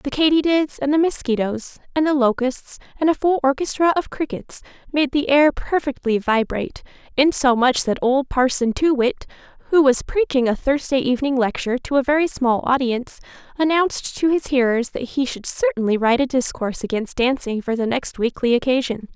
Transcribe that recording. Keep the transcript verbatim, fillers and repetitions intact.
The katydids and the mosquitoes and the locusts and a full orchestra of crickets made the air perfectly vibrate, insomuch that old Parson Too-Wit, who was preaching a Thursday evening lecture to a very small audience, announced to his hearers that he should certainly write a discourse against dancing for the next weekly occasion.